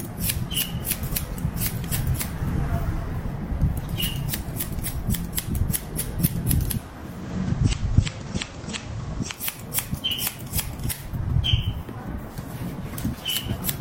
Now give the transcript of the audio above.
(no speech)